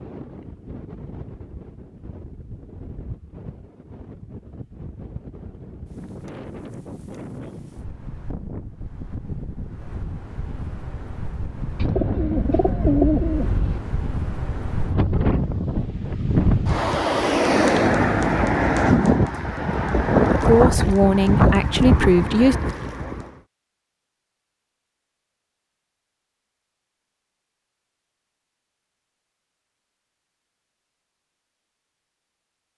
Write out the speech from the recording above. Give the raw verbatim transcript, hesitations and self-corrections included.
Force warning actually proved useful.